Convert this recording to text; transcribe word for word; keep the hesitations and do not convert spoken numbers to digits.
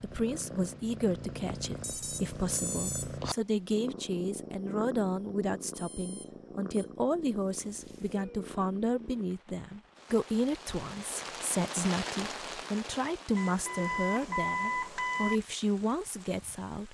The prince was eager to catch it, if possible, so they gave chase and rode on without stopping until all the horses began to founder beneath them. "Go in at once," said Snati, and tried to master her there, for if she once gets out,